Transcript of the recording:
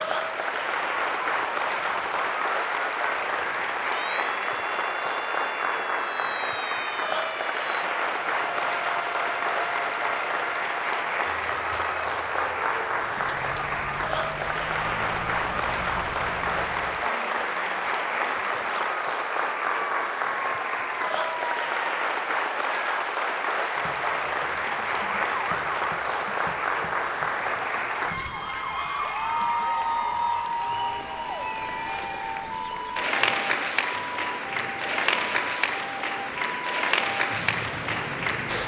(no speech)